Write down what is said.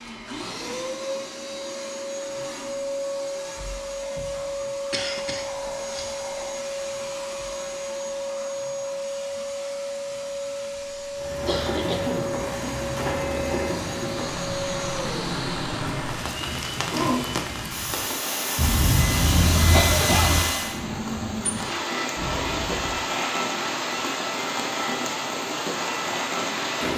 (no speech)